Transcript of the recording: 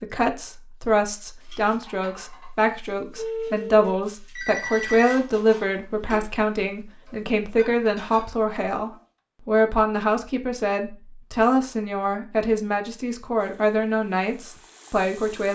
The cuts, thrusts, downstrokes, backstrokes, and doubles that Corchuelo delivered were past counting, and came thicker than hops or hail. Whereupon the housekeeper said, "Tell us, señor, at his Majesty's court are there no knights?" replied Corchuelo.